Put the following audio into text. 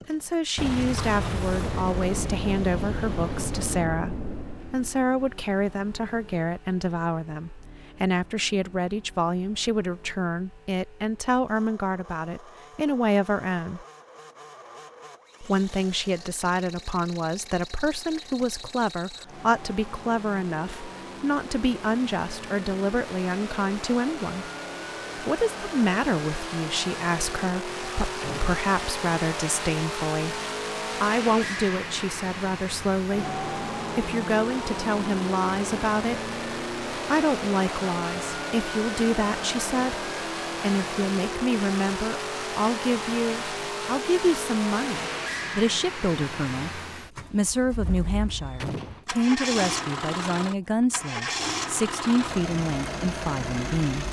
And so she used afterward always to hand over her books to Sarah, and Sarah would carry them to her garret and devour them. And after she had read each volume, she would return it and tell Ermengarde about it in a way of her own. One thing she had decided upon was that a person who was clever ought to be clever enough not to be unjust or deliberately unkind to anyone. "What is the matter with you?" she asked her, perhaps rather disdainfully. "I won't do it," she said rather slowly. "If you're going to tell him lies about it." "I don't like lies. If you'll do that," she said, "and if you'll make me remember, I'll give you some money." But a shipbuilder colonel, Meserve of New Hampshire, came to the rescue by designing a gun sling 16 feet in length and 5 in beam.